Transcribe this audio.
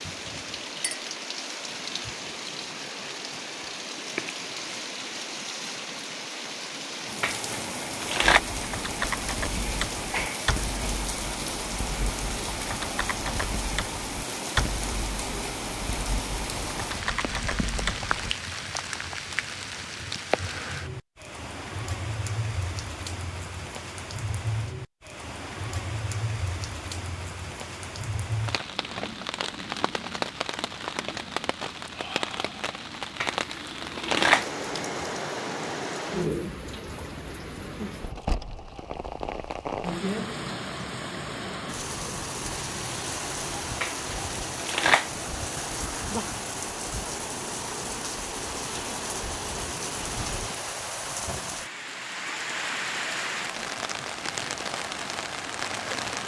(no speech)